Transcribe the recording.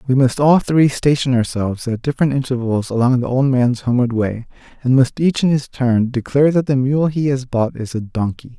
We must all three station ourselves at different intervals along the old man's homeward way, and must each in his turn declare that the mule he has bought is a donkey.